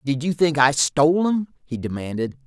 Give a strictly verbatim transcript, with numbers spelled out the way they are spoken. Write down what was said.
Did you think I stole 'em?" he demanded.